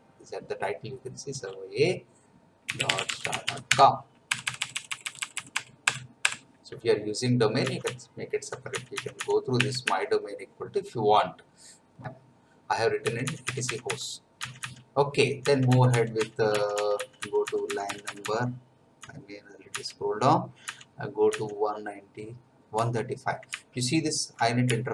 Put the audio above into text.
is at the title. You can see server.star.com. So if you are using domain, you can make it separate. You can go through this my domain equal to if you want. I have written it etc host. Okay, then move ahead with go to line number. I mean, let scroll down. I go to 135. You see this INET interface.